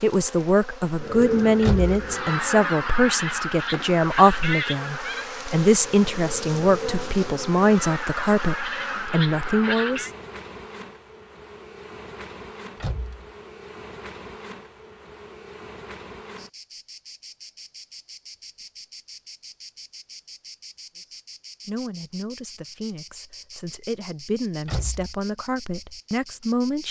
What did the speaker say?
It was the work of a good many minutes and several persons to get the jam off him again, and this interesting work took people's minds off the carpet, and nothing more was... No one had noticed the phoenix since it had bidden them to step on the carpet. Next moment